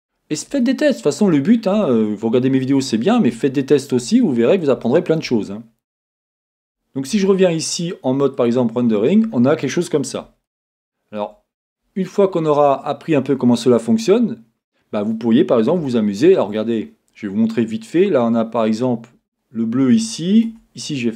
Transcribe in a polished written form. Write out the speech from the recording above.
Et faites des tests, de toute façon le but, vous regardez mes vidéos c'est bien, mais faites des tests aussi, vous verrez que vous apprendrez plein de choses. Donc si je reviens ici en mode par exemple rendering, on a quelque chose comme ça. Alors, une fois qu'on aura appris un peu comment cela fonctionne, vous pourriez par exemple vous amuser. Alors regardez, je vais vous montrer vite fait, là on a par exemple le bleu ici je vais